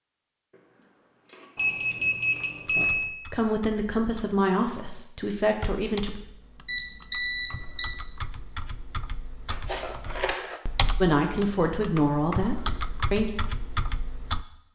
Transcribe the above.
come within the compass of my office, to effect or even to when I can afford to ignore all that?